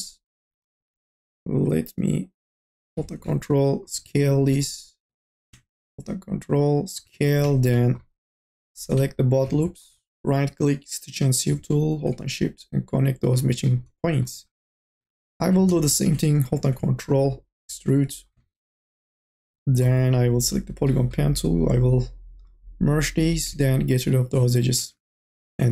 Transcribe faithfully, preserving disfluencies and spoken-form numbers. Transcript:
Let me auto control scale this, auto control scale, then select the bot loops, right click stitch and sieve tool, hold on shift and connect those matching points. I will do the same thing, hold on control, extrude. Then I will select the polygon pen tool, I will merge these, then get rid of those edges.